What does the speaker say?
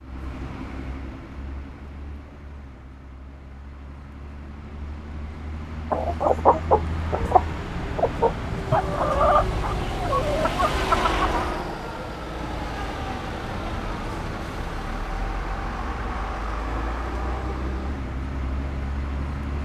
(no speech)